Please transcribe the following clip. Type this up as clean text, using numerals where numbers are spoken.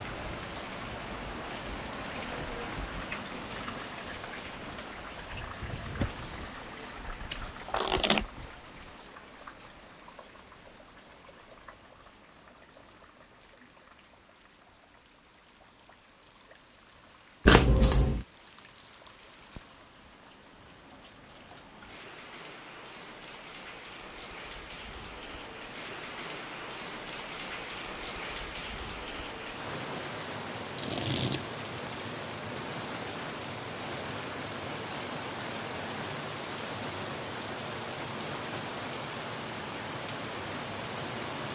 (no speech)